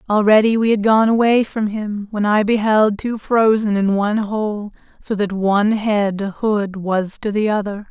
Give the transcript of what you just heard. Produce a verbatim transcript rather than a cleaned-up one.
Already we had gone away from him, when I beheld two frozen in one hole, so that one head a hood was to the other.